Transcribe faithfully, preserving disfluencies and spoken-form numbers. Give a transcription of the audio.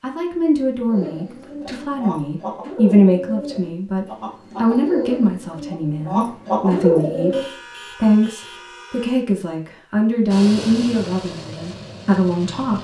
I'd like men to adore me, to flatter me, even to make love to me, but I would never give myself to any man. Nothing to eat. Thanks. The cake is like underdone India rubbing me. Have a long talk.